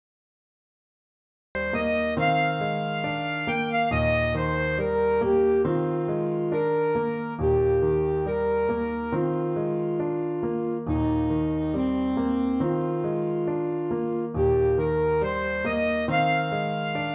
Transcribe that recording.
(no speech)